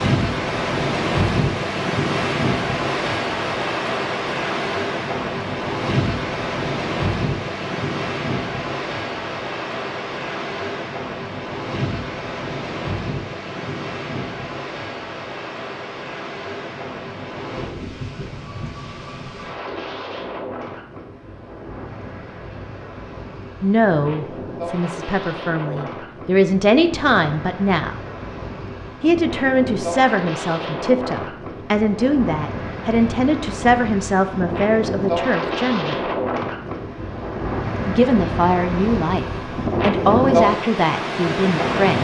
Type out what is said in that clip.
No, said Mrs. Pepper firmly. There isn't any time but now. He had determined to sever himself from Tifto, and in doing that, had intended to sever himself from affairs of the turf generally. Given the fire new life, and always after that he had been the friend